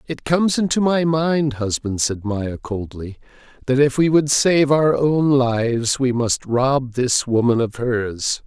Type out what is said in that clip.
"It comes into my mind, husband," said Maya coldly, "that if we would save our own lives, we must rob this woman of hers."